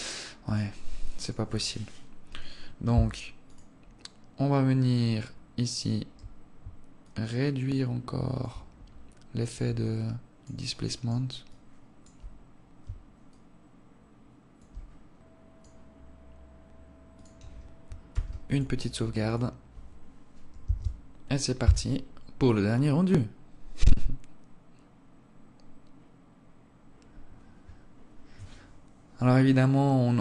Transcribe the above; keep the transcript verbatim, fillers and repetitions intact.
Ouais, c'est pas possible. Donc, on va venir ici, réduire encore l'effet de displacement. Une petite sauvegarde. Et c'est parti pour le dernier rendu. Alors évidemment, on,